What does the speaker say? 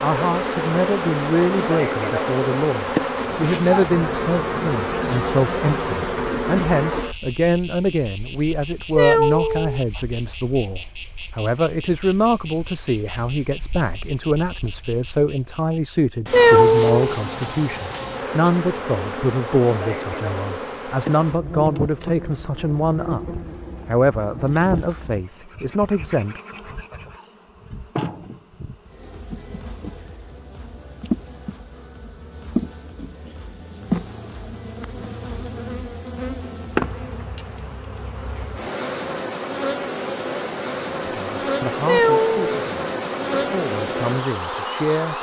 Our hearts have never been really broken before the Lord. We have never been self-finished and self-empty, and hence, again and again, we as it were knock our heads against the wall. However, it is remarkable to see how he gets back into an atmosphere so entirely suited to his moral constitution. None but God could have borne with such an one, as none but God would have taken such an one up. However, the man of faith is not exempt the heart of truth always comes in to cheer